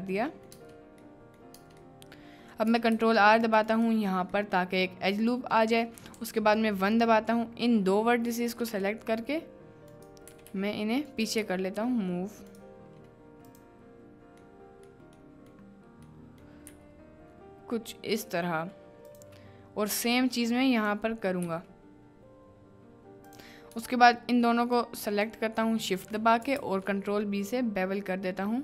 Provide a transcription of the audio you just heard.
दिया। अब मैं Ctrl R दबाता हूँ यहाँ पर ताकि एक एज लूप आ जाए। उसके बाद मैं 1 दबाता हूँ। इन 2 वर्टिसेस को सेलेक्ट करके मैं इन्हें पीछे कर लेता हूँ मूव। कुछ इस तरह, और सेम चीज़ मैं यहाँ पर करूँगा। उसके बाद इन दोनों को सेलेक्ट करता हूँ शिफ्ट दबा के और Ctrl B से बेवल कर देता हूँ।